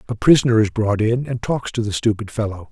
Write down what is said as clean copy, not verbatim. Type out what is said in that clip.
A prisoner is brought in and talks to the stupid fellow.